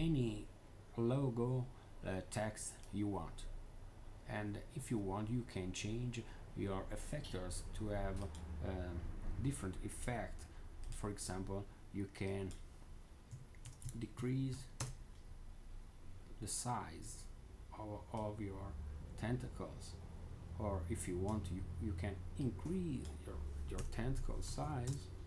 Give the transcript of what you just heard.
any logo text you want. And if you want, you can change your effectors to have different effect. For example, you can decrease the size of your tentacles, or if you want, you can increase your tentacle size